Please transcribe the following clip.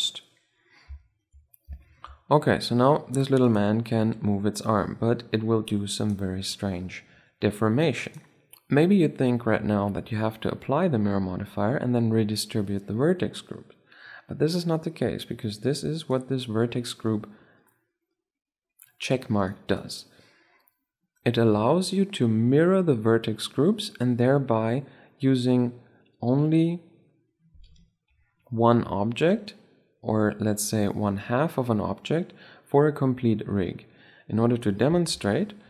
Okay, so now this little man can move its arm, but it will do some very strange deformation. Maybe you think right now that you have to apply the mirror modifier and then redistribute the vertex group. But this is not the case, because this is what this vertex group checkmark does. It allows you to mirror the vertex groups and thereby using only one object, or let's say 1/2 of an object, for a complete rig. In order to demonstrate,